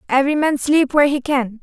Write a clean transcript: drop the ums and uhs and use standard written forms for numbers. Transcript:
Every man sleep where he can.